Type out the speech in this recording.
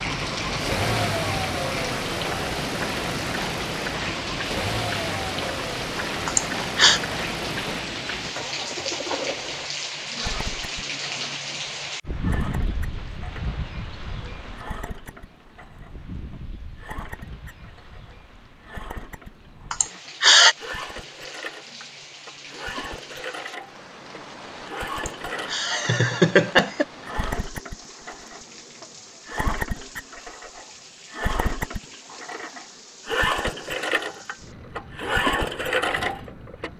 (no speech)